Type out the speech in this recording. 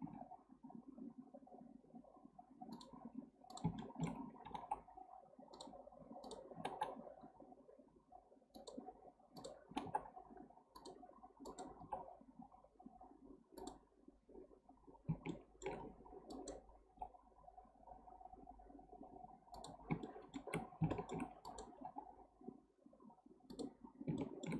(no speech)